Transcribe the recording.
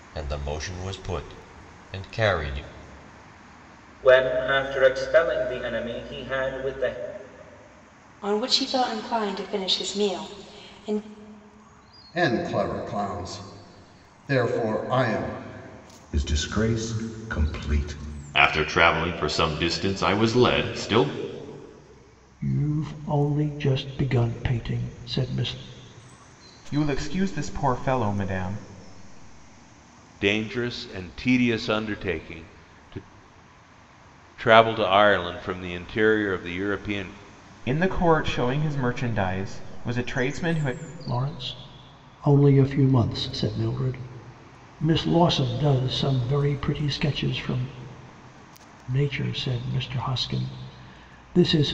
And the motion was put, and carried. When, after expelling the enemy, he had with the on which he felt inclined to finish his meal, and clever clowns. Therefore I am. His disgrace complete. After traveling for some distance, I was led, still. You've only just begun painting, said Miss. You will excuse this poor fellow, madame. Dangerous and tedious undertaking to travel to Ireland from the interior of the European. In the court showing his merchandise was a tradesman who had... Lawrence? Only a few months, said Mildred. Miss Lawson does some very pretty sketches from nature, said Mr. Hoskin. This is